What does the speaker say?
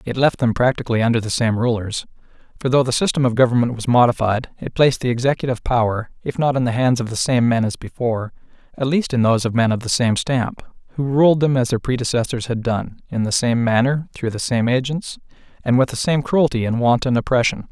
It left them practically under the same rulers. For though the system of government was modified, it placed the executive power, if not in the hands of the same men as before, at least in those of men of the same stamp, who ruled them as their predecessors had done, in the same manner, through the same agents, and with the same cruelty and wanton oppression.